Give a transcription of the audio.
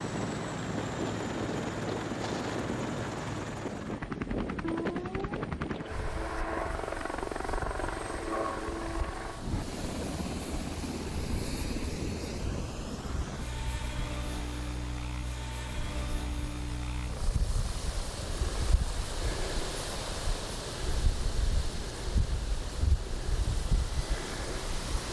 (no speech)